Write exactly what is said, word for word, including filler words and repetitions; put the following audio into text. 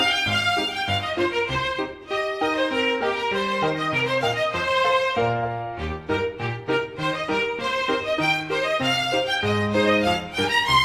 (no speech)